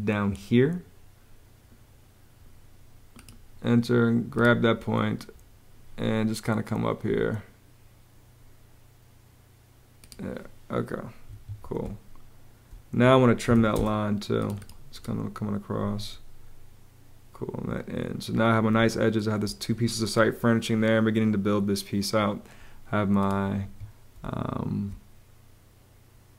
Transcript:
down here. Enter and grab that point and just kind of come up here. There. Okay, cool. Now I want to trim that line too. It's kind of coming across. Cool, on that end. So now I have my nice edges. I have this 2 pieces of site furnishing there. I'm beginning to build this piece out. I have my